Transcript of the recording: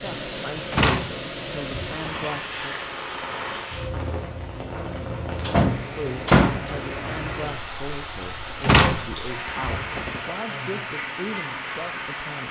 Just until the sandblast told her it was the 8th hour. God's gift of freedom stalked the planet.